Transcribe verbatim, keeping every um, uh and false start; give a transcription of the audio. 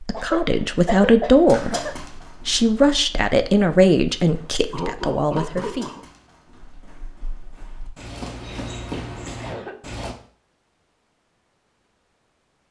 A cottage without a door. She rushed at it in a rage and kicked at the wall with her feet.